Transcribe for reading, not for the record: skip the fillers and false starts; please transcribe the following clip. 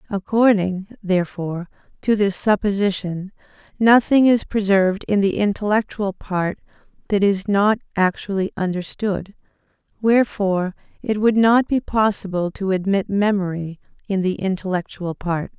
According, therefore, to this supposition, nothing is preserved in the intellectual part that is not actually understood, wherefore it would not be possible to admit memory in the intellectual part.